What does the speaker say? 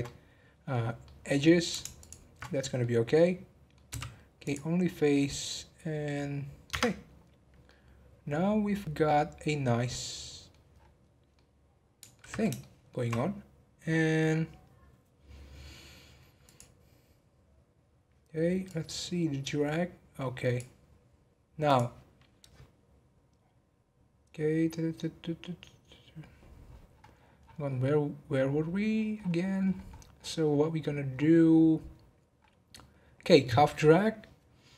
edges. That's going to be okay. Okay, only face, and okay. Now we've got a nice thing going on, and okay, let's see the drag. Okay, now okay, where were we again? So what we're gonna do, okay, cuff drag.